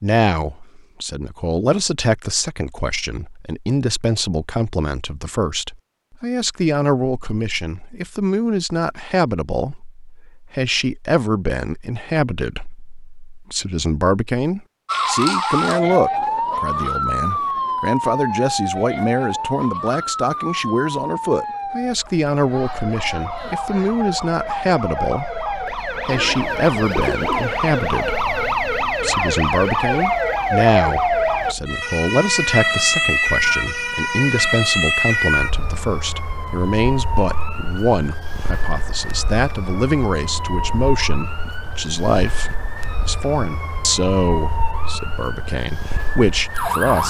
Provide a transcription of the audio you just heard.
"Now," said Nicole, "let us attack the second question, an indispensable complement of the first. I ask the Honorable Commission, if the moon is not habitable, has she ever been inhabited?" "Citizen Barbicane?" "See, come here and look," cried the old man. "Grandfather Jesse's white mare has torn the black stocking she wears on her foot." "I ask the Honorable Commission, if the moon is not habitable, has she ever been inhabited?" "Citizen Barbicane?" "Now," said Nicole, "let us attack the second question, an indispensable complement of the first. There remains but one hypothesis, that of a living race to which motion, which is life, is foreign." "So," said Barbicane, "which, for us,